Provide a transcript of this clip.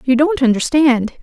You don't understand.